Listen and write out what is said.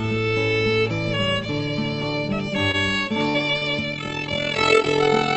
(no speech)